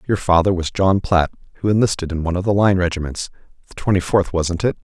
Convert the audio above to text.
Your father was John Platt, who enlisted in one of the line regiments. The 24th, wasn't it?